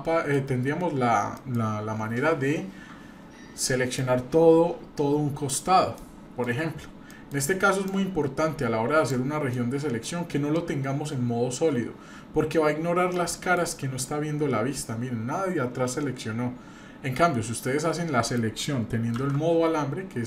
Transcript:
tendríamos la manera de seleccionar todo un costado, por ejemplo. En este caso es muy importante a la hora de hacer una región de selección que no lo tengamos en modo sólido, porque va a ignorar las caras que no está viendo la vista. Miren, nada de atrás seleccionó. En cambio, si ustedes hacen la selección teniendo el modo alambre, que